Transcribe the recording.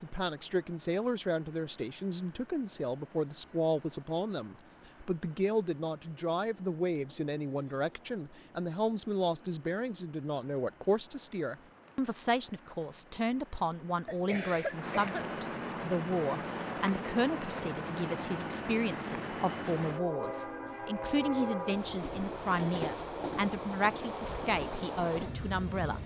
The panic-stricken sailors ran to their stations and took in sail before the squall was upon them. But the gale did not drive the waves in any one direction, and the helmsman lost his bearings and did not know what course to steer. The conversation, of course, turned upon one all-engrossing subject, the war, and the colonel proceeded to give us his experiences of former wars, including his adventures in the Crimea and the miraculous escape he owed to an umbrella.